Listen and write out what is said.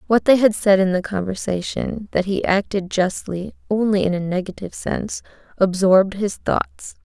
What they had said in the conversation, that he acted justly only in a negative sense, absorbed his thoughts.